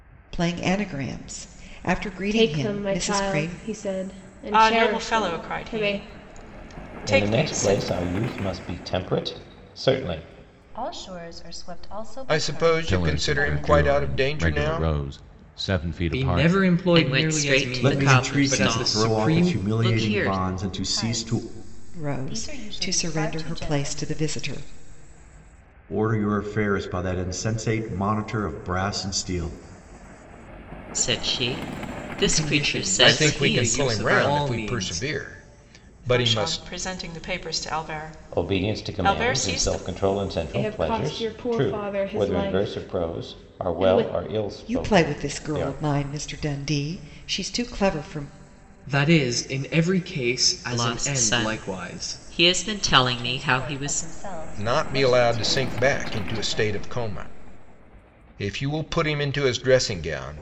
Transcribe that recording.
playing anagrams. After greeting him, Mrs. Crane, he said, and noble fellow, cried he. In the next place, our youth must be temperate. Certainly. All shores are swept also. I suppose you consider him quite out of danger now? Rows, 7 feet apart. He never employed nearly as many. Let me entreat you to throw off the humiliating bonds and to cease to... Rose, to surrender her place to the visitor. Order your affairs by that insensate monitor of brass and steel, said she. This creature says I think we can pull him round if we persevere. But he must... Presenting the papers to Albert. Obedience to commands and self-control and central pleasures, true, whether in verse or prose, are well or ill spoken. You play with this girl of mine, Mr. Dundee. She's too clever for... That is, in every case, as an end likewise. He has been telling me how he was... Not be allowed to sink back into a state of coma. If you will put him into his dressing gown,